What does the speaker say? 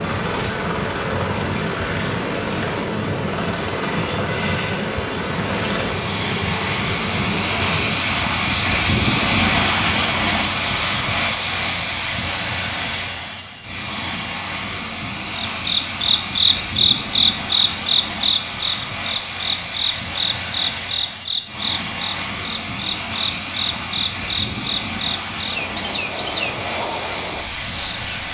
(no speech)